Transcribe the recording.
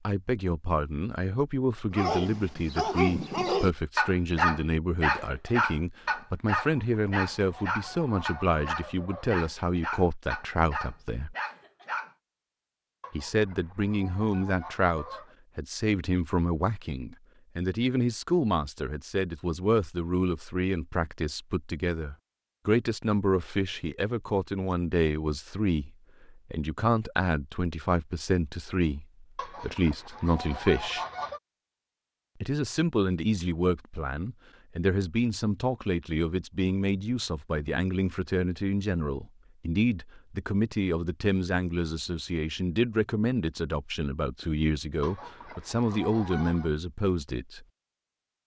I beg your pardon. I hope you will forgive the liberty that we, perfect strangers in the neighborhood, are taking, but my friend here and myself would be so much obliged if you would tell us how you caught that trout up there. He said that bringing home that trout had saved him from a whacking, and that even his schoolmaster had said it was worth the rule of 3 and practice put together. Greatest number of fish he ever caught in one day was 3, and you can't add 25% to 3. At least, not in fish. It is a simple and easily worked plan, and there has been some talk lately of its being made use of by the angling fraternity in general. Indeed, the committee of the Thames Anglers Association did recommend its adoption about 2 years ago, but some of the older members opposed it.